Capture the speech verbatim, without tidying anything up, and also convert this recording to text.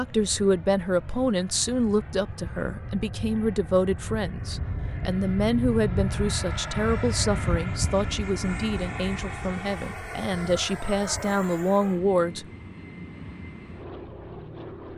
Doctors who had been her opponents soon looked up to her and became her devoted friends, and the men who had been through such terrible sufferings thought she was indeed an angel from heaven. And as she passed down the long wards,